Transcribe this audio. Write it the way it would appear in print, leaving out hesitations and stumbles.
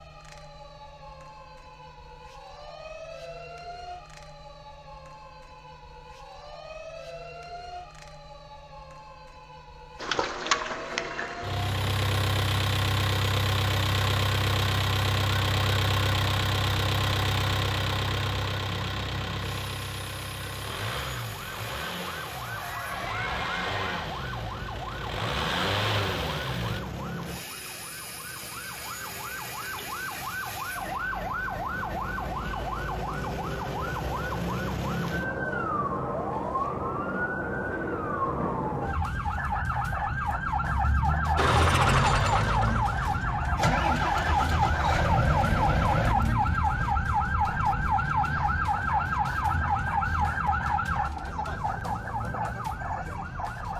(no speech)